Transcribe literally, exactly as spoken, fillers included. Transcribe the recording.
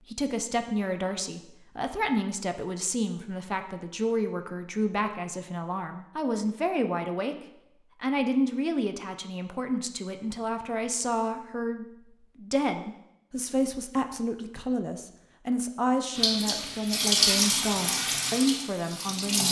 He took a step nearer Darcy. A threatening step, it would seem, from the fact that the jewelry worker drew back as if in alarm. I wasn't very wide awake, and I didn't really attach any importance to it until after I saw her dead. His face was absolutely colourless, and his eyes shone out from it like burning stars. Praying for them on ringing